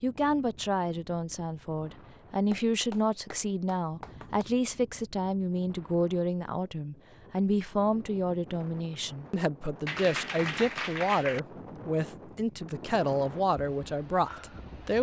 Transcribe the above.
You can but try, returned Sandford, and if you should not succeed now, at least fix the time you mean to go during the autumn, and be firm to your determination. Had put the dish I dipped water with into the kettle of water which I brought.